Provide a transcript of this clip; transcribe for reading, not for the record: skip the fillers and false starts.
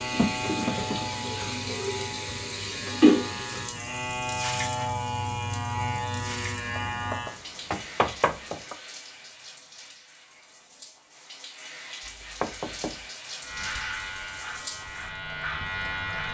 (no speech)